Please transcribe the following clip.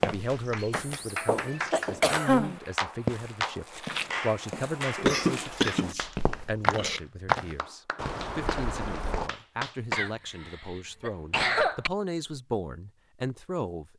I beheld her emotions with a countenance as unmoved as the figurehead of the ship, while she covered my face with suspicion and washed it with her tears. 1574, after his election to the Polish throne, the Polonaise was born and throve